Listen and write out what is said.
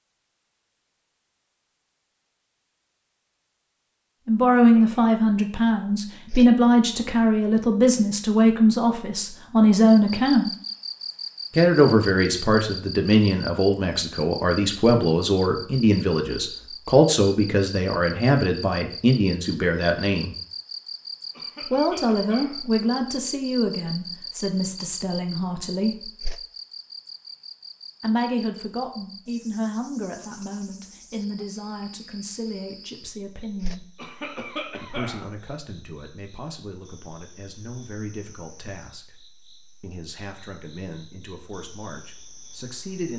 Borrowing the £500, been obliged to carry a little business to Wakem's office on his own account. Scattered over various parts of the Dominion of Old Mexico are these pueblos, or Indian villages, called so because they are inhabited by Indians who bear that name. "Well, Tulliver, we're glad to see you again," said Mr. Stelling heartily. And Maggie had forgotten even her hunger at that moment in the desire to conciliate gypsy opinion. A person unaccustomed to it may possibly look upon it as no very difficult task. In his half-drunken men into a forced march, succeeded in